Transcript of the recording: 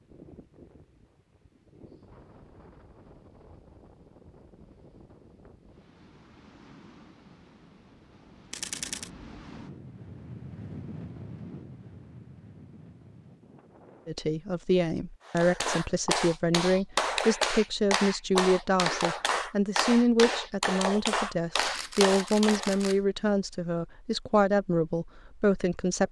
Of the aim. Direct simplicity of rendering is the picture of Miss Juliet Darcy, and the scene in which, at the moment of her death, the old woman's memory returns to her is quite admirable, both in conception